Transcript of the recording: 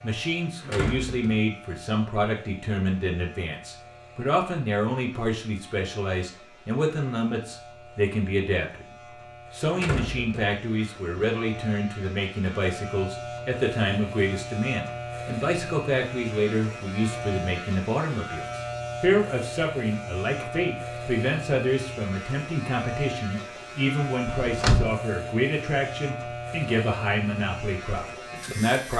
Machines are usually made for some product determined in advance, but often they are only partially specialized, and within limits they can be adapted. Sewing machine factories were readily turned to the making of bicycles at the time of greatest demand, and bicycle factories later were used for the making of automobiles. Fear of suffering a like fate prevents others from attempting competition even when prices offer a great attraction and give a high monopoly profit.